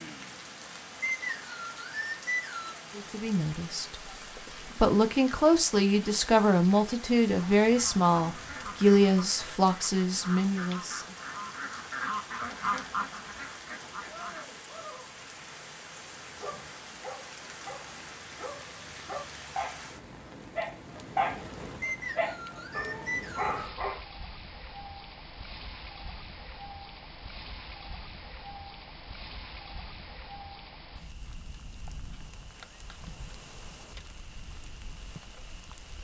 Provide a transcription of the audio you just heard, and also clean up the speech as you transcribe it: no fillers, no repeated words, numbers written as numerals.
To be noticed. But looking closely, you discover a multitude of very small Gilias, Phloxes, Mimulus.